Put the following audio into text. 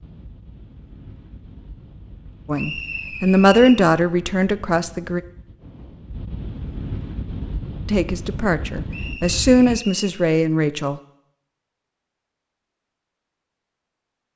And the mother and daughter returned across the green to take his departure as soon as Mrs. Ray and Rachel